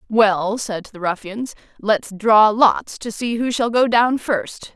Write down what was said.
"Well," said the ruffians, "let's draw lots to see who shall go down first."